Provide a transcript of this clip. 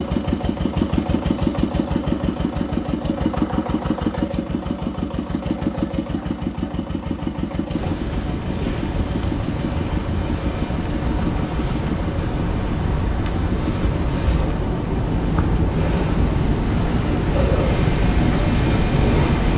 (no speech)